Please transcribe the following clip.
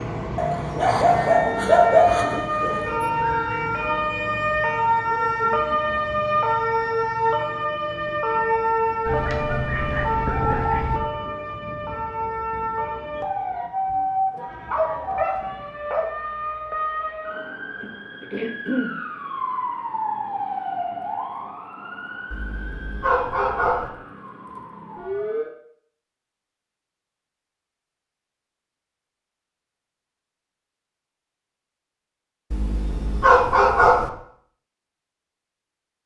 (no speech)